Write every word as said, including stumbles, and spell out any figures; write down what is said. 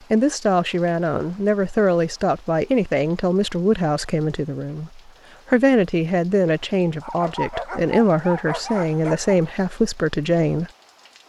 In this style she ran on, never thoroughly stopped by anything till Mister Woodhouse came into the room. Her vanity had then a change of object, and Emma heard her saying in the same half-whisper to Jane,